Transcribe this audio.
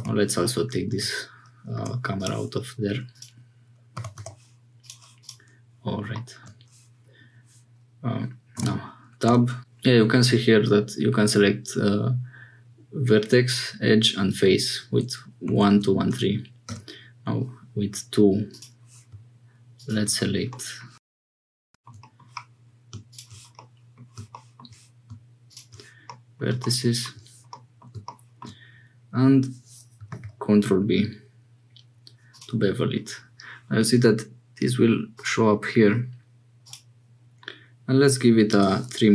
Let's also take this camera out of there. All right. Now tab. Yeah, you can see here that you can select vertex, edge, and face with 1, 2, and 3. Now with 2, let's select vertices and Ctrl B to bevel it. Now you see that this will show up here, and let's give it a 3